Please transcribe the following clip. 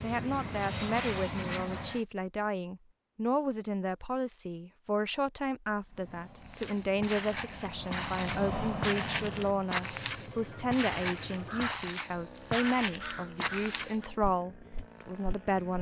They had not dared to meddle with me while the chief lay dying, nor was it in their policy, for a short time after that, to endanger their succession by an open breach with Lorna, whose tender age and beauty held so many of the youth in thrall. It was not a bad one